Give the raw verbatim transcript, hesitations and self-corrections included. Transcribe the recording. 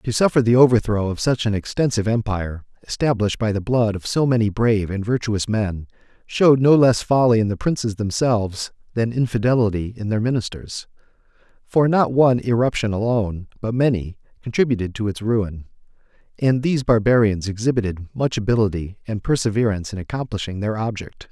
To suffer the overthrow of such an extensive empire, established by the blood of so many brave and virtuous men, showed no less folly in the princes themselves than infidelity in their ministers. For not one eruption alone, but many, contributed to its ruin. And these barbarians exhibited much ability and perseverance in accomplishing their object.